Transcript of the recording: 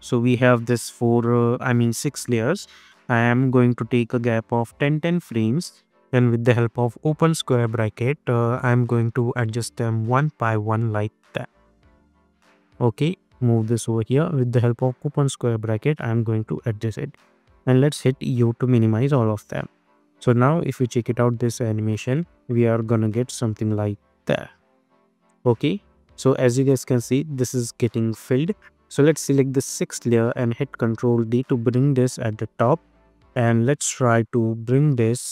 So we have this 6 layers. I am going to take a gap of 10 frames, and with the help of open square bracket, I am going to adjust them one by one like that. Okay, move this over here. With the help of open square bracket, I am going to adjust it, and let's hit U to minimize all of them. So now if you check it out, this animation, we are gonna get something like that. Okay, so as you guys can see, this is getting filled. So let's select the 6th layer and hit Ctrl D to bring this at the top, and let's try to bring this